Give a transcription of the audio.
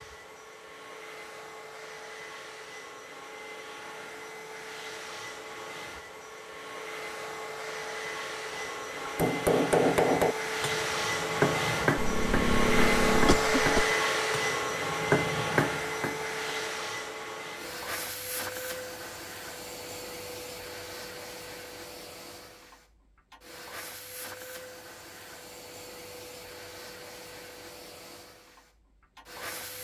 (no speech)